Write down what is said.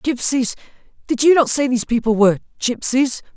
Gypsies? Did you not say these people were gypsies?